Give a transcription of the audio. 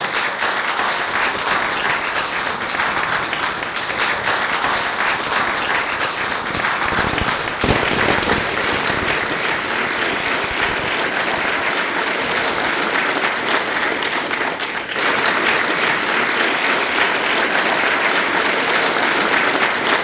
(no speech)